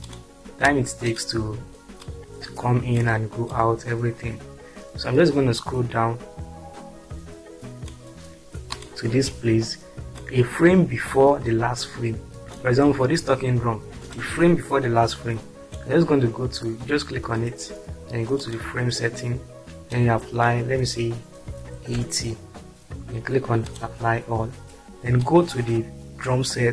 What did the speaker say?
time it takes to come in and go out, everything. So I'm just going to scroll down to this place, a frame before the last frame. For example, for this talking drum, the frame before the last frame, I'm just going to go to, just click on it and go to the frame setting, then you apply, let me say 80, you click on apply all, then go to the drum set